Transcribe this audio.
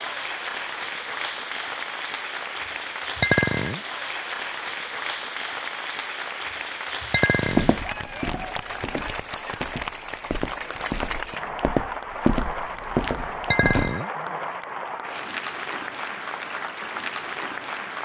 (no speech)